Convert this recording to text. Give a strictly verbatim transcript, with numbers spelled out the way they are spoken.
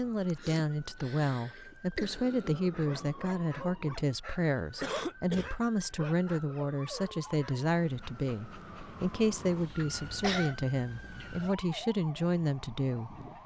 and let it down into the well, and persuaded the Hebrews that God had hearkened to his prayers, and had promised to render the water such as they desired it to be, in case they would be subservient to him in what he should enjoin them to do,